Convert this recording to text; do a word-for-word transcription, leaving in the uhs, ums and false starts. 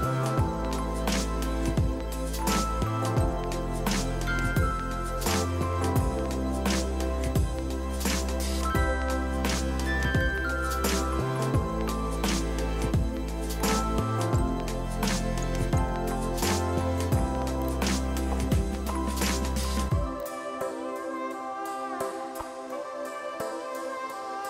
(no speech)